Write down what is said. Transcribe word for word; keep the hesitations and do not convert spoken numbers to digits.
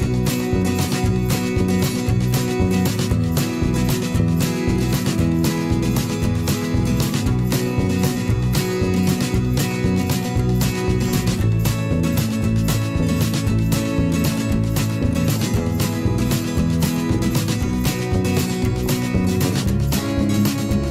(no speech)